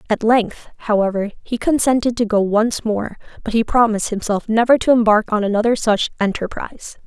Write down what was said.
At length, however, he consented to go once more, but he promised himself never to embark on another such enterprise.